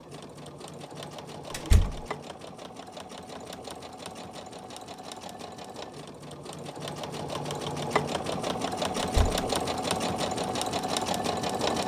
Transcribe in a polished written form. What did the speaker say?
(no speech)